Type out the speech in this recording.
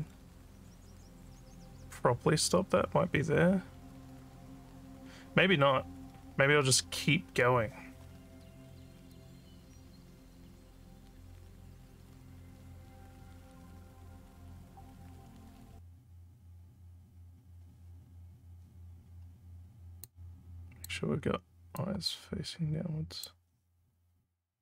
probably stop that. Might be there. Maybe not. Maybe I'll just keep going. Make sure we've got eyes facing downwards.